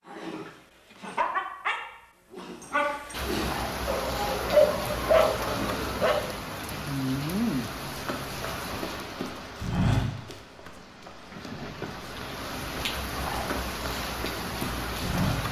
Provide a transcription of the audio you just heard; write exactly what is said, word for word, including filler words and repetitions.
(no speech)